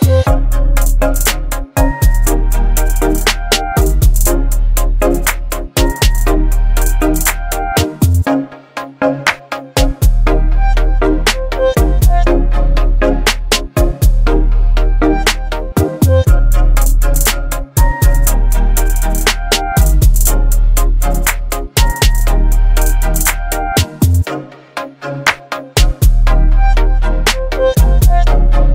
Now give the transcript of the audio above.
(no speech)